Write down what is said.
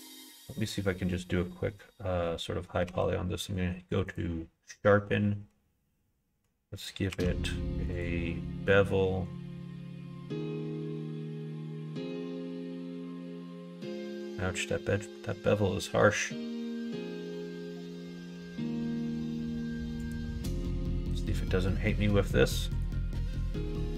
Let me see if I can just do a quick sort of high poly on this. I'm going to go to sharpen. Let's give it a bevel. Ouch, that bevel is harsh. See if it doesn't hate me with this.